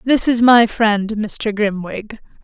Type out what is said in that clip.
This is my friend, Mr. Grimwig.